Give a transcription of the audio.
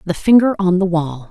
The finger on the wall.